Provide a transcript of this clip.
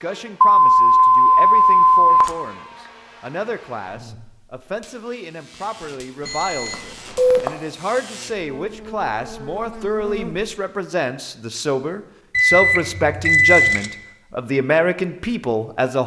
Gushing promises to do everything for foreigners. Another class offensively and improperly reviles them. And it is hard to say which class more thoroughly misrepresents the sober, self-respecting judgment of the American people as a